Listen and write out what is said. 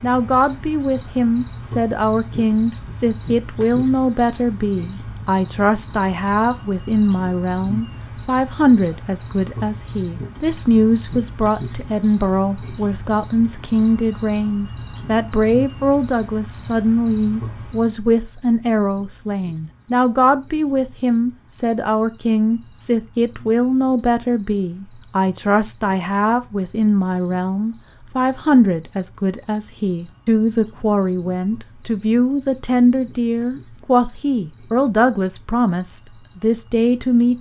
"Now God be with him," said our king, "sith it will no better be. I trust I have within my realm 500 as good as he." This news was brought to Edinburgh, where Scotland's king did reign, That brave Earl Douglas suddenly was with an arrow slain. "Now God be with him," said our king, "sith it will no better be. I trust I have within my realm 500 as good as he." To the quarry went, to view the tender deer. Quoth he, "Earl Douglas promised this day to me